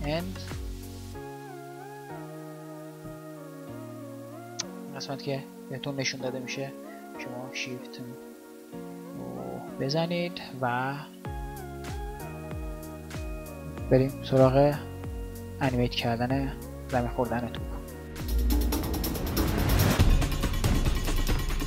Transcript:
And قسمت که بهتون نشون داده میشه شما شیفت رو بزنید و بریم سراغ انیمیت کردن زمین خوردن توپ.